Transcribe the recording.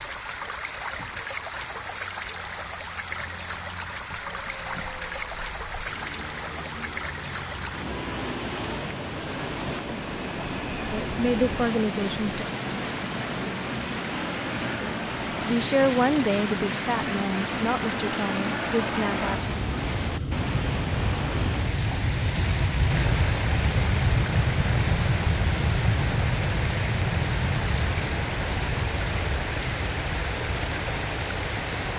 May disorganization start. Be sure one day the big fat man, not Mr. Thomas, would snap out.